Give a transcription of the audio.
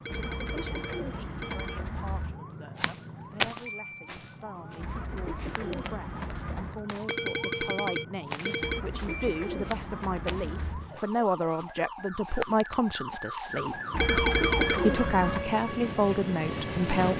sufficient cooking for any impartial observer, and in every letter you spell me your true friend and call me all sorts of polite names, which you do, to the best of my belief, for no other object than to put my conscience to sleep. He took out a carefully folded note and